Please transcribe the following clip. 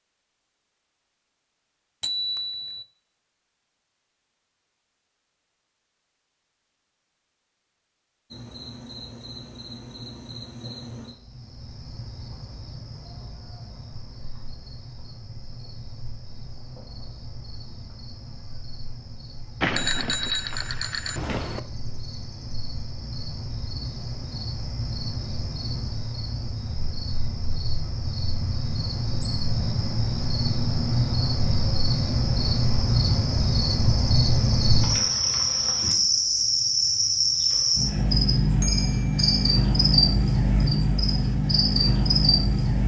(no speech)